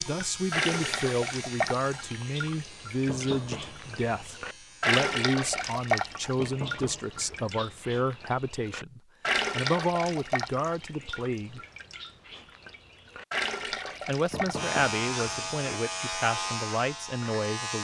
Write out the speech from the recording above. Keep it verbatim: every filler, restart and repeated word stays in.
Thus we begin to feel with regard to many visaged death, let loose on the chosen districts of our fair habitation, and above all with regard to the plague. And Westminster Abbey was the point at which he passed from the lights and noise of the